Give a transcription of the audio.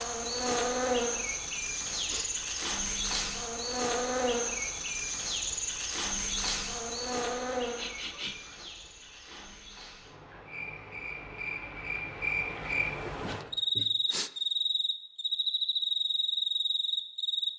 (no speech)